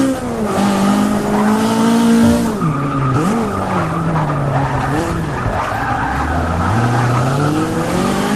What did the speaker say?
(no speech)